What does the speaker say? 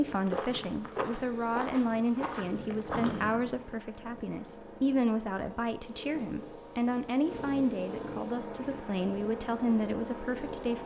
fond of fishing, but with a rod and line in his hand he would spend hours of perfect happiness, even without a bite to cheer him. And on any fine day that called us to the plain we would tell him that it was a perfect day